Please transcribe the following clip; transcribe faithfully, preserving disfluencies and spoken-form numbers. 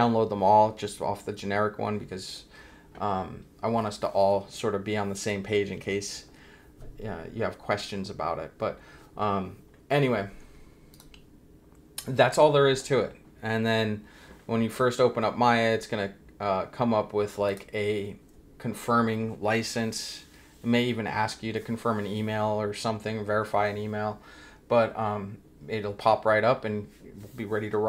download them all just off the generic one because um, I want us to all sort of be on the same page in case uh, you have questions about it. But um, anyway, that's all there is to it. And then when you first open up Maya, it's going to uh, come up with like a confirming license. It may even ask you to confirm an email or something, verify an email, but um, it'll pop right up and be ready to run.